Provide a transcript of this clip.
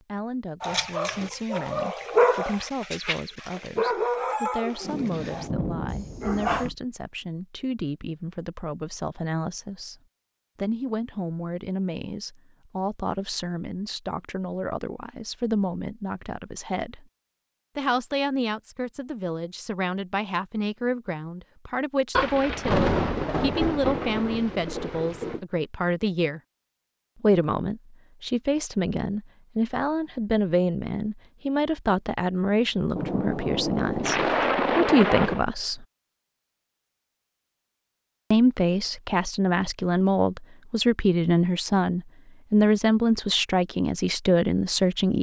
Alan Douglas was a sincere man, with himself as well as with others, but there are some motives that lie, in their first inception, too deep even for the probe of self-analysis. Then he went homeward in a maze, all thought of sermons, doctrinal or otherwise, for the moment knocked out of his head. The house lay on the outskirts of the village, surrounded by half an acre of ground, part of which the boy tilled, keeping the little family in vegetables a great part of the year. Wait a moment. She faced him again, and if Alan had been a vain man, he might have thought that admiration looked from her piercing eyes. What do you think of us? The same face, cast in a masculine mold, was repeated in her son, and the resemblance was striking as he stood in the searching